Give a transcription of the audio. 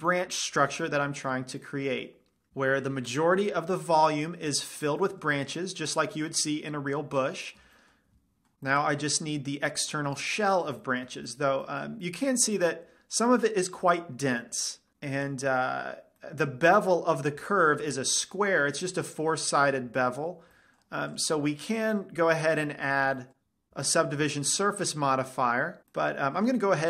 branch structure that I'm trying to create, where the majority of the volume is filled with branches, just like you would see in a real bush. Now I just need the external shell of branches, though you can see that some of it is quite dense. And the bevel of the curve is a square. It's just a 4-sided bevel. So we can go ahead and add a subdivision surface modifier, but I'm going to go ahead